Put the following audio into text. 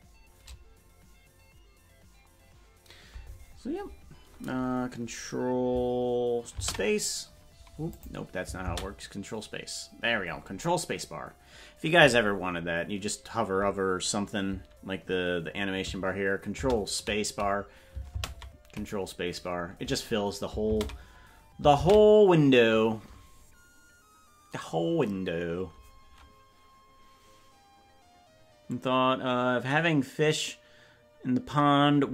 So yeah, control space. Oop, nope, that's not how it works. Control space. There we go. Control space bar. If you guys ever wanted that, you just hover over something like the animation bar here. Control space bar. Control space bar. It just fills the whole window. The whole window. And thought of having fish in the pond